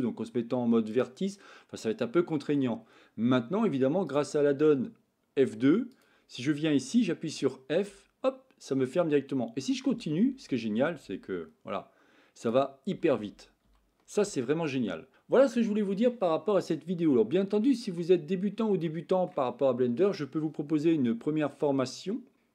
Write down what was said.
donc en se mettant en mode vertice, ça va être un peu contraignant. Maintenant, évidemment, grâce à la donne F2, si je viens ici, j'appuie sur F, hop, ça me ferme directement. Et si je continue, ce qui est génial, c'est que voilà, ça va hyper vite. Ça, c'est vraiment génial. Voilà ce que je voulais vous dire par rapport à cette vidéo. Alors, bien entendu, si vous êtes débutant ou débutant par rapport à Blender, je peux vous proposer une première formation